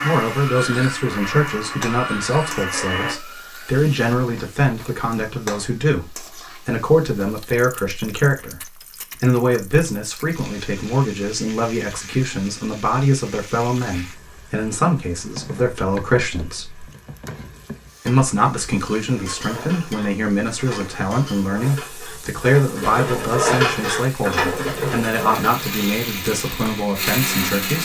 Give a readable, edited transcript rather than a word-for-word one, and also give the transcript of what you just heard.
Moreover, those ministers in churches who do not themselves hold slaves very generally defend the conduct of those who do, and accord to them a fair Christian character, and in the way of business frequently take mortgages and levy executions on the bodies of their fellow men, and in some cases of their fellow Christians. And must not this conclusion be strengthened when they hear ministers of talent and learning declare that the Bible does sanction slaveholding, and that it ought not to be made a disciplinable offense in churches?